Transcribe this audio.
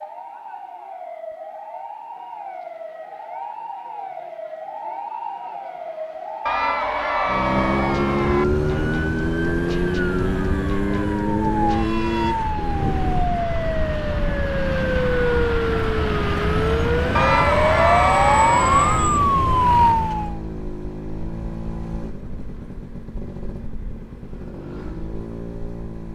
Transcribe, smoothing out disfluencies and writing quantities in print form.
(no speech)